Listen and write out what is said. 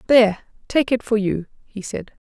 "There, take it for you," he said.